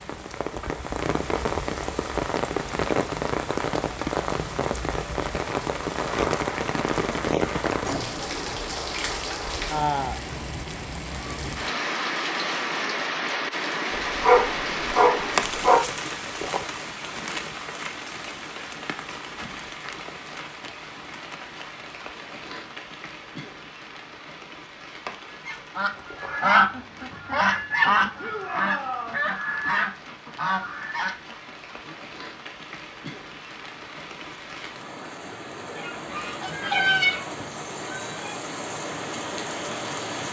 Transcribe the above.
(no speech)